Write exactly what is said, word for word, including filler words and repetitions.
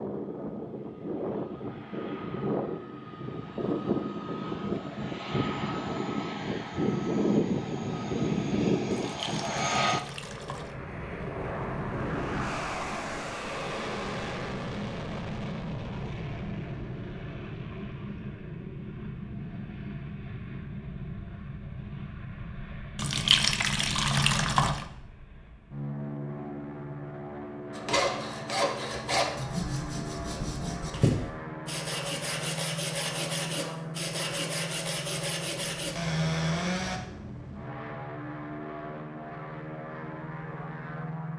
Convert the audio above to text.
(no speech)